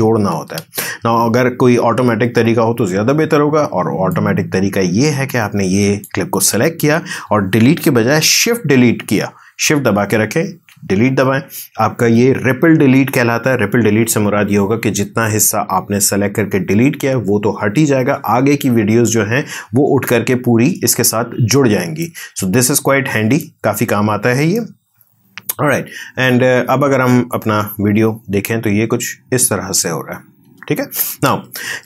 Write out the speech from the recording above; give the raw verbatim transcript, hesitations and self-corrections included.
जोड़ना होता है ना। अगर कोई ऑटोमेटिक तरीका हो तो ज़्यादा बेहतर होगा, और ऑटोमेटिक तरीका ये है कि आपने ये क्लिप को सेलेक्ट किया और डिलीट के बजाय शिफ्ट डिलीट किया। शिफ्ट दबा के रखें, डिलीट दबाएं, आपका ये रिपल डिलीट कहलाता है। रिपल डिलीट से मुराद ये होगा कि जितना हिस्सा आपने सेलेक्ट करके डिलीट किया है वो तो हट ही जाएगा, आगे की वीडियोस जो हैं वो उठ करके पूरी इसके साथ जुड़ जाएंगी। So this is quite handy, काफ़ी काम आता है ये। ऑलराइट, एंड अब अगर हम अपना वीडियो देखें तो ये कुछ इस तरह से हो रहा है, ठीक है। नाउ